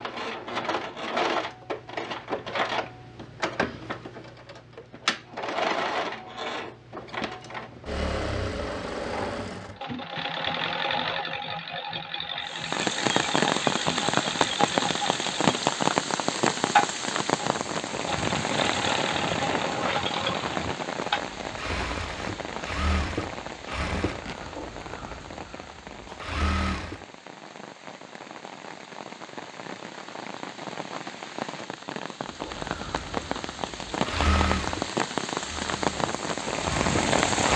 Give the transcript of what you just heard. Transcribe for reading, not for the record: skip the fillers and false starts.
(no speech)